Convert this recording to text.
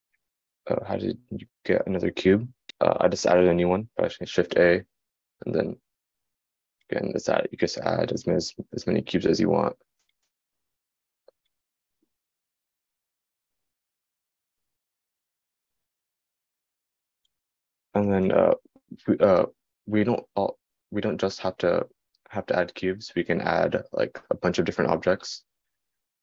How did you get another cube? I just added a new one, pressing Shift A, and then again, you just add as many cubes as you want. And then we don't just have to add cubes. We can add like a bunch of different objects.